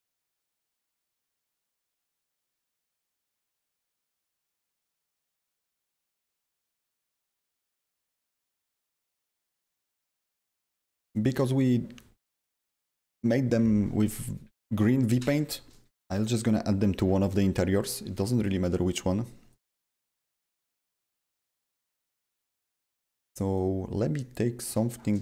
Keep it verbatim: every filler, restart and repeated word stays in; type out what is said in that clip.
Because we made them with green V paint, I'm just gonna add them to one of the interiors. It doesn't really matter which one. So let me take something